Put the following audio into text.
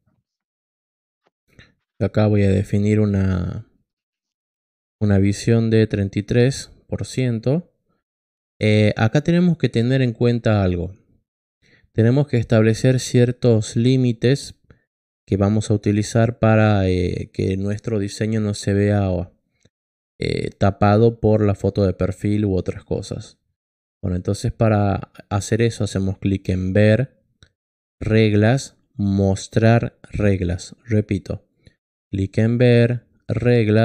Acá voy a definir una visión de 33%. Acá tenemos que tener en cuenta algo. Tenemos que establecer ciertos límites que vamos a utilizar para que nuestro diseño no se vea tapado por la foto de perfil u otras cosas. Bueno, entonces para hacer eso hacemos clic en ver, reglas, mostrar reglas. Repito, clic en ver, reglas.